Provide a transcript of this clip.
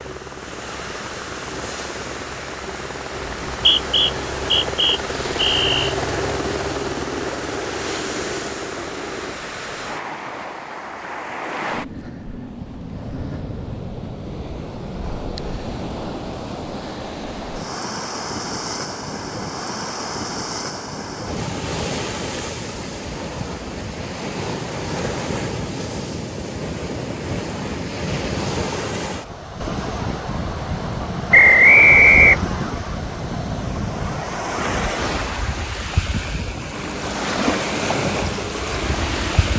(no speech)